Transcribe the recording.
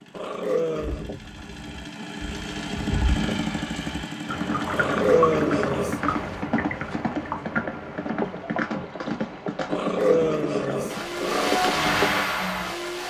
(no speech)